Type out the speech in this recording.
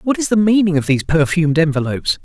What is the meaning of these perfumed envelopes?